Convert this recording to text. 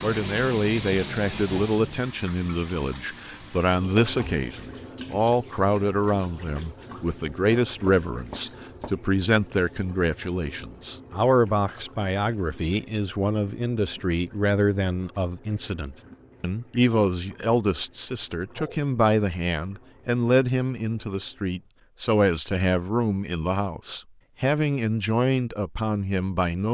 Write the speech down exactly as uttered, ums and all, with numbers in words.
Ordinarily, they attracted little attention in the village, but on this occasion, all crowded around them with the greatest reverence to present their congratulations. Auerbach's biography is one of industry rather than of incident. Ivo's eldest sister took him by the hand and led him into the street so as to have room in the house. Having enjoined upon him by no